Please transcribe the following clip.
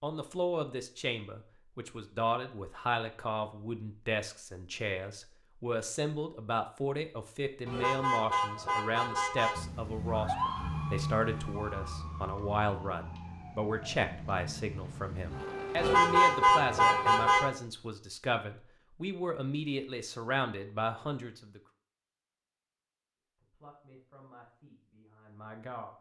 On the floor of this chamber, which was dotted with highly carved wooden desks and chairs, were assembled about 40 or 50 male Martians around the steps of a rostrum. They started toward us on a wild run, but were checked by a signal from him. As we neared the plaza and my presence was discovered, we were immediately surrounded by hundreds of the crew. Plucked me from my feet behind my guard.